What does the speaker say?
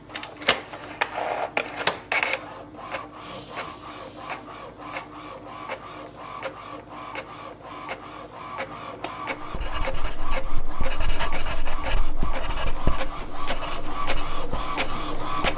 (no speech)